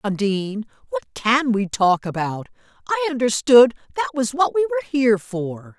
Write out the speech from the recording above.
Undine, what can we talk about? I understood that was what we were here for."